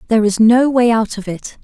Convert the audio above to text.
There is no way out of it.